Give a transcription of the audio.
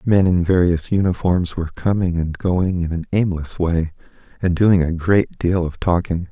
Men in various uniforms were coming and going in an aimless way, and doing a great deal of talking.